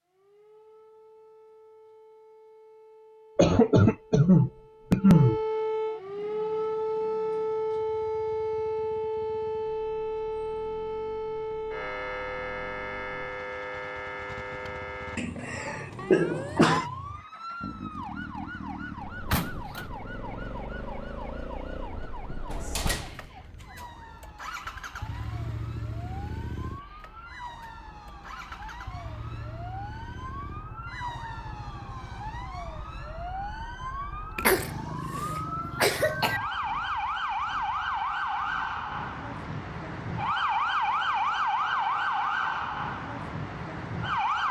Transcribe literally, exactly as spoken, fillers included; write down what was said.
(no speech)